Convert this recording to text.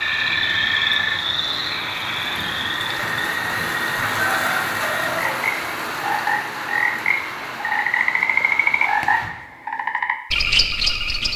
(no speech)